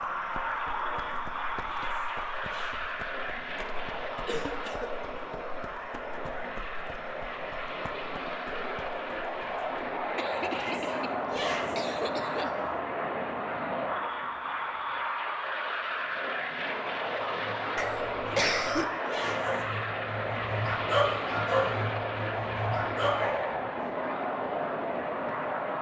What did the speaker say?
(no speech)